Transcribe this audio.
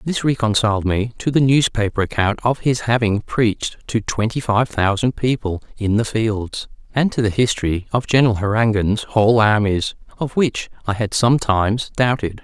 This reconciled me to the newspaper account of his having preached to 25,000 people in the fields, and to the history of General Harangun's whole armies, of which I had sometimes doubted.